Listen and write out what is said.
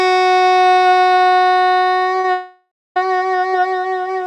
(no speech)